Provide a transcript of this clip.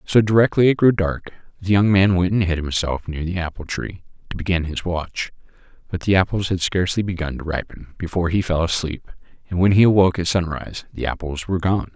So directly it grew dark, the young man went and hid himself near the apple tree to begin his watch. But the apples had scarcely begun to ripen before he fell asleep, and when he awoke at sunrise, the apples were gone.